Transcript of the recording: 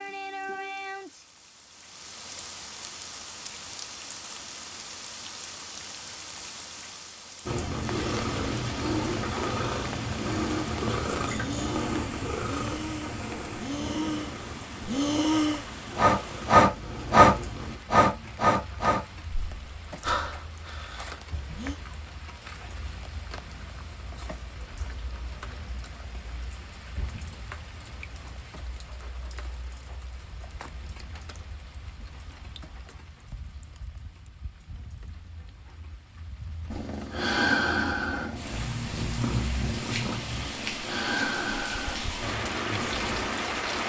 (no speech)